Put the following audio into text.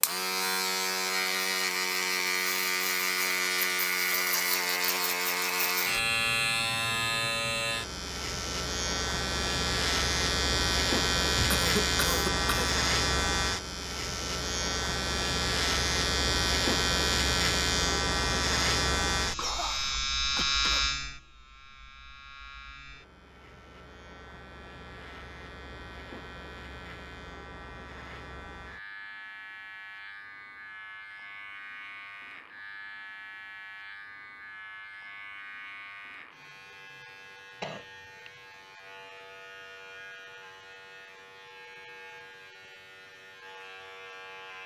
(no speech)